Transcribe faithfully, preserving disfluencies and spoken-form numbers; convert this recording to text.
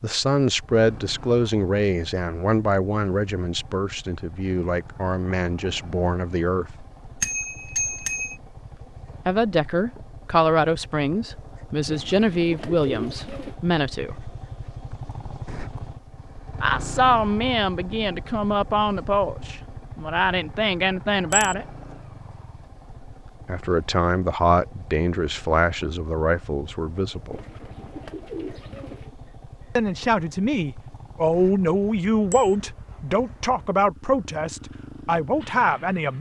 The sun spread disclosing rays, and one by one regiments burst into view like armed men just born of the earth. Eva Decker, Colorado Springs. Missus Genevieve Williams, Manitou. I saw men begin to come up on the porch, but I didn't think anything about it. After a time, the hot, dangerous flashes of the rifles were visible. Then it shouted to me, "Oh, no, you won't. Don't talk about protest. I won't have any of